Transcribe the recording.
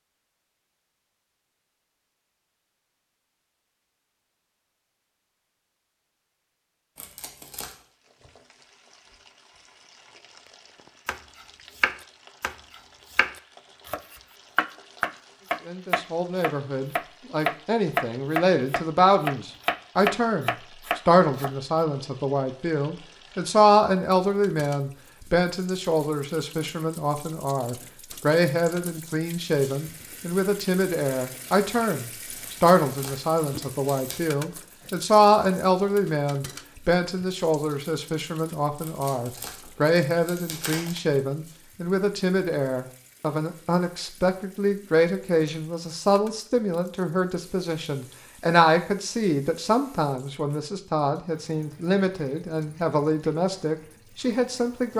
In this whole neighborhood, like anything related to the Bowdens. I turned, startled in the silence of the wide field, and saw an elderly man, bent in the shoulders as fishermen often are, gray-headed and clean-shaven, and with a timid air. I turned, startled in the silence of the wide field, and saw an elderly man, bent in the shoulders as fishermen often are, gray-headed and clean-shaven, and with a timid air. Of an unexpectedly great occasion was a subtle stimulant to her disposition, and I could see that sometimes when Mrs. Todd had seemed limited and heavily domestic, she had simply